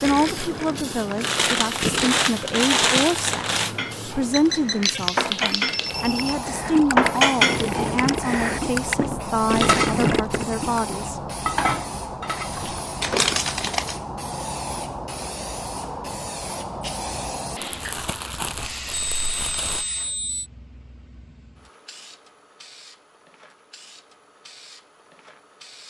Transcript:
Then all the people of the village, without distinction of age or sex, presented themselves to him, and he had to sting them all with the ants on their faces, thighs, and other parts of their bodies.